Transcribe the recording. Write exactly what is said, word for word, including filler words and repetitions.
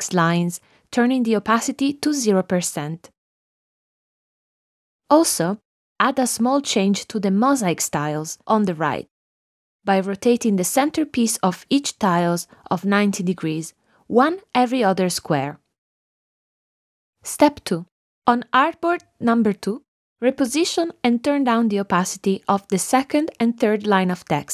text lines, turning the opacity to zero percent. Also, add a small change to the mosaic tiles on the right by rotating the centerpiece of each tiles of ninety degrees, one every other square. Step two. On artboard number two, reposition and turn down the opacity of the second and third line of text.